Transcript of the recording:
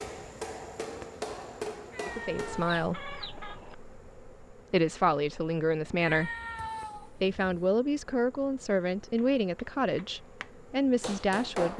A faint smile. It is folly to linger in this manner. They found Willoughby's curricle and servant in waiting at the cottage, and Mrs. Dashwood